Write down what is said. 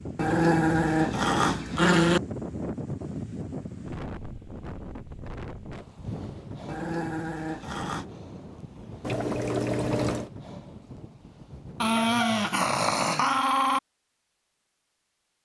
(no speech)